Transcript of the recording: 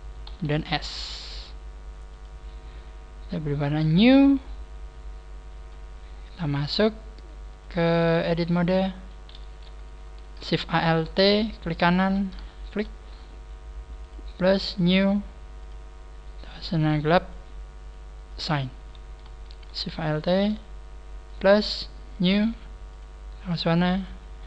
dan S. Kita beri warna new. Kita masuk ke edit mode, Shift Alt, klik kanan, klik plus new, warna gelap, sign. Shift Alt plus new, warna